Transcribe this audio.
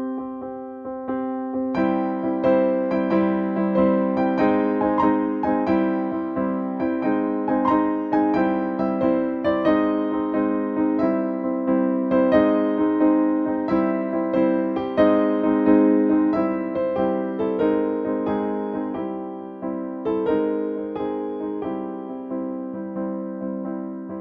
(no speech)